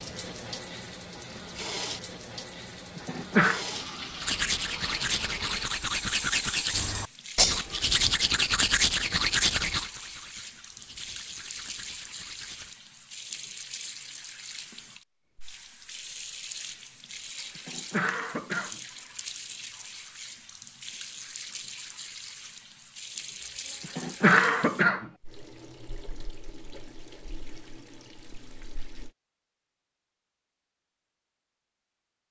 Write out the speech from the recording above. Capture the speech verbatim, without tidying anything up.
(no speech)